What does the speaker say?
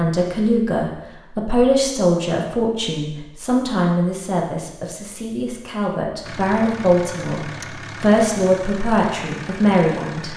Alexander Kaluga, a Polish soldier of fortune, sometime in the service of Sir Cecilius Calvert, Baron of Baltimore, First Lord Proprietary of Maryland.